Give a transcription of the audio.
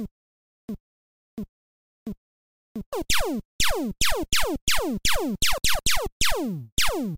(no speech)